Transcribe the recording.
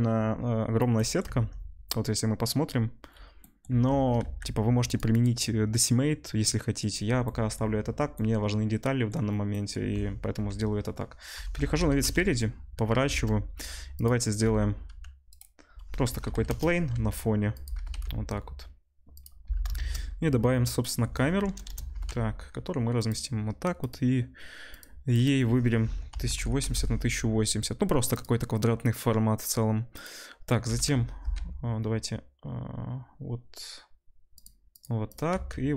огромная сетка. Вот если мы посмотрим. Но, типа, вы можете применить Decimate, если хотите. Я пока оставлю это так. Мне важны детали в данном моменте, и поэтому сделаю это так. Перехожу на вид спереди, поворачиваю. Давайте сделаем просто какой-то плейн на фоне. Вот так вот. И добавим, собственно, камеру. Так, которую мы разместим вот так вот. И ей выберем 1080 на 1080. Ну, просто какой-то квадратный формат в целом. Так, затем давайте вот так. И